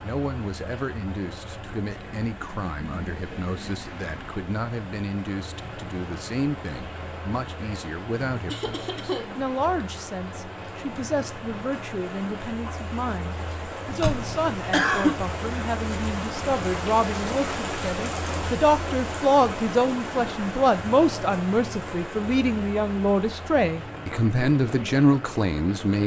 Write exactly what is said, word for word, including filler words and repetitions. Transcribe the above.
No one was ever induced to commit any crime under hypnosis that could not have been induced to do the same thing much easier without hypnosis. In a large sense, she possessed the virtue of independence of mind. His own son, Edward Buckram, having been discovered robbing an orchard together, the doctor flogged his own flesh and blood most unmercifully for leading the young lord astray. A command of the general claims made